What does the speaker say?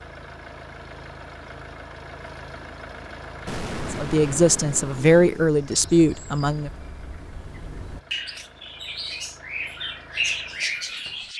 The existence of a very early dispute among the